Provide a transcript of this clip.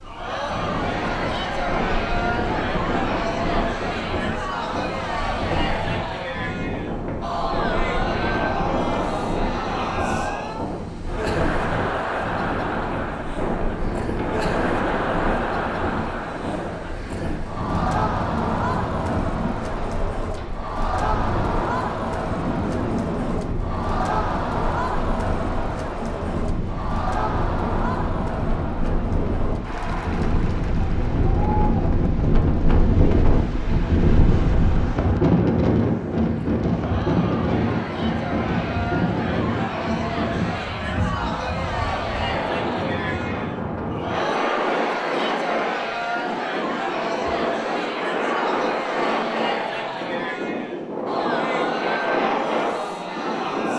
(no speech)